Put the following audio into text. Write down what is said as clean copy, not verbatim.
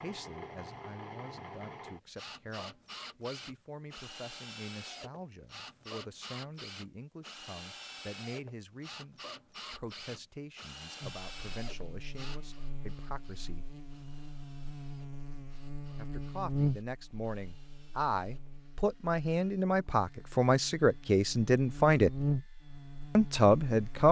hastily as I was about to accept Carol, was before me professing a nostalgia for the sound of the English tongue that made his recent protestations about provincial a shameless hypocrisy. After coffee the next morning, I put my hand into my pocket for my cigarette case and didn't find it. Tub had come